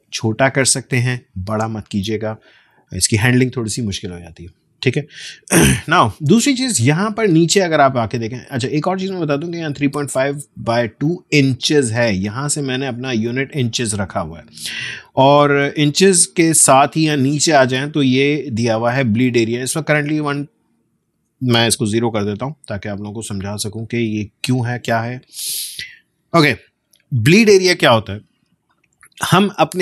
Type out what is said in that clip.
छोटा कर सकते हैं, बड़ा मत कीजिएगा, इसकी हैंडलिंग थोड़ी सी मुश्किल हो जाती है, ठीक है। नाउ दूसरी चीज़ यहाँ पर नीचे अगर आप आके देखें, अच्छा एक और चीज़ मैं बता दूँ कि यहाँ 3.5/2 इंचेस है, यहाँ से मैंने अपना यूनिट इंचेस रखा हुआ है, और इंचेस के साथ ही यहाँ नीचे आ जाएं तो ये दिया हुआ है ब्लीड एरिया। इस वक्त करंटली मैं इसको 0 कर देता हूँ ताकि आप लोगों को समझा सकूँ कि ये क्यों है, क्या है। ओके, ब्लीड एरिया क्या होता है? हम अपने